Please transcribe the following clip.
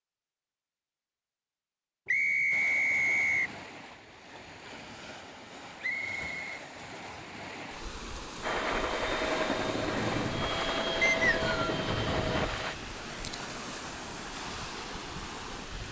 (no speech)